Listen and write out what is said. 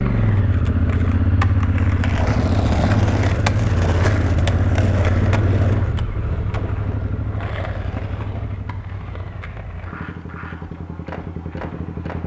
(no speech)